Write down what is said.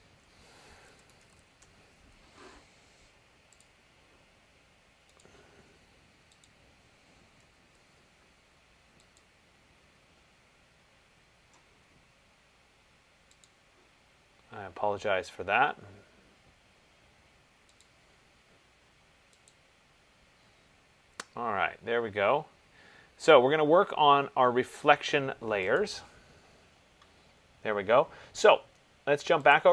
I apologize for that. All right, there we go. So we're going to work on our reflection layers. There we go. So let's jump back over.